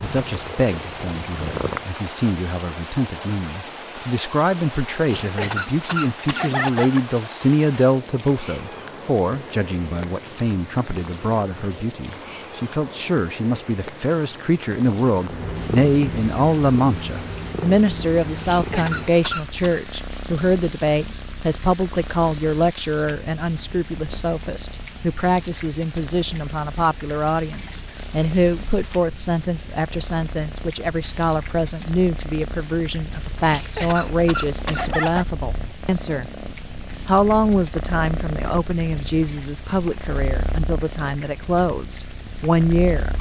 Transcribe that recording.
The Duchess begged Don Quixote, as he seemed to have a retentive memory, to describe and portray to her the beauty and features of the Lady Dulcinea del Toboso, for, judging by what fame trumpeted abroad of her beauty, she felt sure she must be the fairest creature in the world, nay, in all La Mancha. The minister of the South Congregational Church, who heard the debate, has publicly called your lecturer an unscrupulous sophist, who practices imposition upon a popular audience, and who put forth sentence after sentence which every scholar present knew to be a perversion of facts so outrageous as to be laughable. Answer. How long was the time from the opening of Jesus' public career until the time that it closed? 1 year.